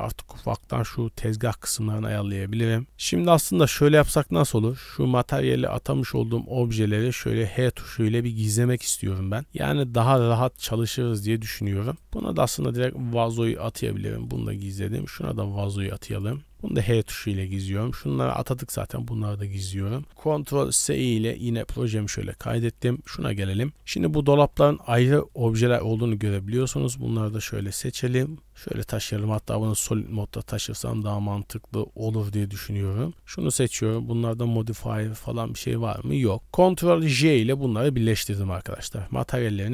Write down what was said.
artık ufaktan şu tezgah kısımlarını ayarlayabilirim. Şimdi aslında şöyle yapsak nasıl olur? Şu materyali atamış olduğum objeleri şöyle H tuşuyla bir gizlemek istiyorum ben. Yani daha rahat çalışırız diye düşünüyorum. Buna da aslında direkt vazoyu atayabilirim. Bunu da gizledim. Şuna da vazoyu atayalım. Bunu da H tuşuyla gizliyorum. Şunları atadık zaten. Bunları da gizliyorum. Ctrl+S ile yine projemi şöyle kaydettim. Şuna gelelim. Şimdi bu dolapların ayrı objeler olduğunu görebiliyorsunuz. Bunları da şöyle seçelim. Şöyle taşıyalım. Hatta bunu solid modda taşırsam daha mantıklı olur diye düşünüyorum. Şunu seçiyorum. Bunlarda modifier falan bir şey var mı? Yok. Ctrl+J ile bunları birleştirdim arkadaşlar. Materyallerini